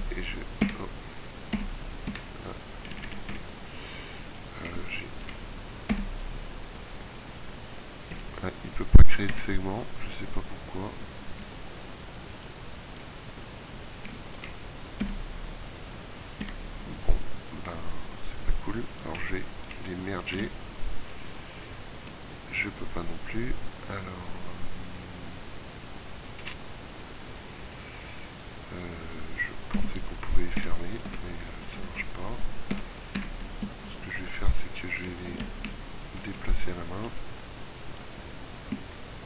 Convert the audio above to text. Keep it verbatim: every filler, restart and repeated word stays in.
et je oh. ah. euh, ah, il peut pas créer de segment, je sais pas pourquoi. Bon, ben c'est pas cool. Alors je vais les merger. Je peux pas non plus. Alors euh, je pensais qu'on pouvait les fermer, mais ça marche pas. Ce que je vais faire, c'est que je vais les déplacer à la main.